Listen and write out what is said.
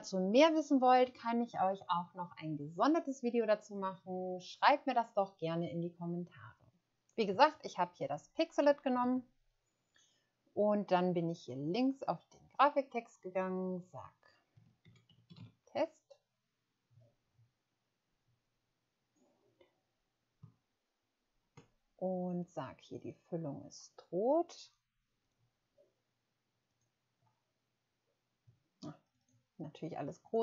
dazu mehr wissen wollt, kann ich euch auch noch ein gesondertes Video dazu machen. Schreibt mir das doch gerne in die Kommentare. Wie gesagt, ich habe hier das Pixelate genommen und dann bin ich hier links auf den Grafiktext gegangen, sag Test. Und sag hier, die Füllung ist rot. Natürlich alles groß.